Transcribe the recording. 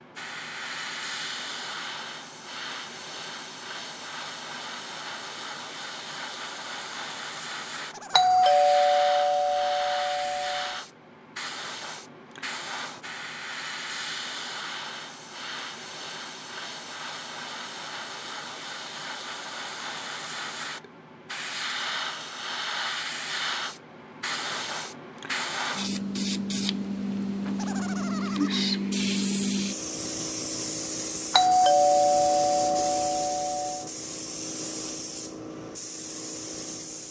(no speech)